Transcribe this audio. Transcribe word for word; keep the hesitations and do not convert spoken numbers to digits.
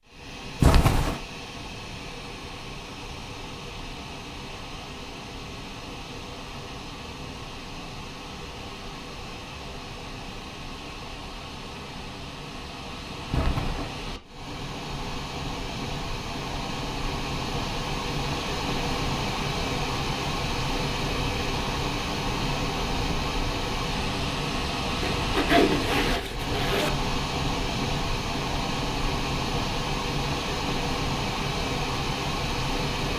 (no speech)